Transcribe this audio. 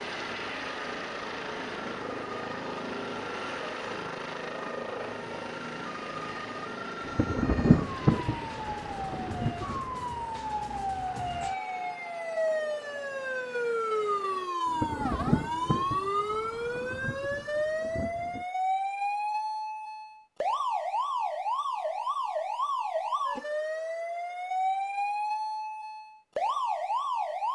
(no speech)